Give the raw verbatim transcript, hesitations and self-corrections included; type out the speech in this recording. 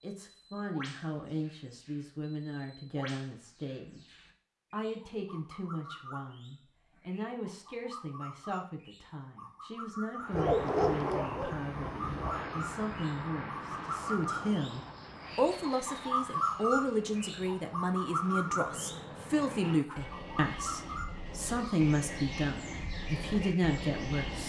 It's funny how anxious these women are to get on the stage. I had taken too much wine, and I was scarcely myself at the time. She was not going to complain about poverty and something worse to suit him. All philosophies and all religions agree that money is mere dross, filthy lucre. Yes, something must be done if he did not get worse.